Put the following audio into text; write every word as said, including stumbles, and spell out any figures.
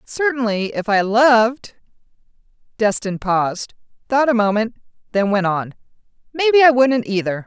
Certainly, if I loved... Destin paused, thought a moment, then went on. Maybe I wouldn't either.